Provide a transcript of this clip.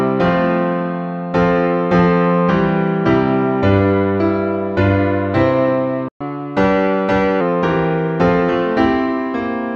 (no speech)